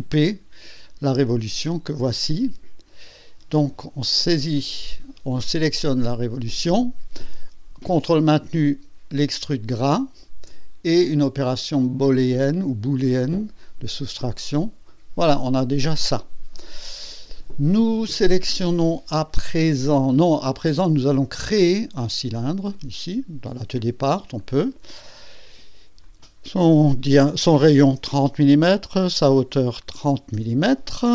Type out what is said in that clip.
couper la révolution que voici. Donc on sélectionne la révolution, contrôle maintenu, l'extrude gras et une opération booléenne ou booléenne de soustraction. Voilà, on a déjà ça. Nous sélectionnons à présent, nous allons créer un cylindre, ici, dans l'atelier part, on peut. Son rayon 30 mm, sa hauteur 30 mm.